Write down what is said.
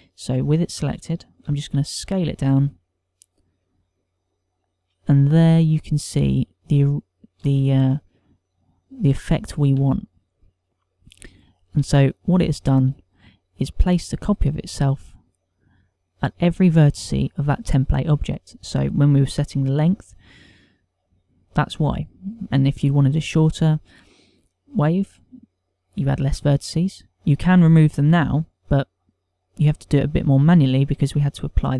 So with it selected, I'm just going to scale it down, and there you can see the effect we want. And so what it has done is placed a copy of itself at every vertex of that template object. So when we were setting the length, that's why. And if you wanted a shorter wave, you add less vertices. You can remove them now, but you have to do it a bit more manually because we had to apply